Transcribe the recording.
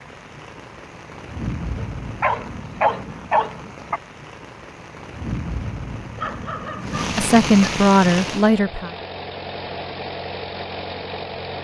A second, broader, lighter path.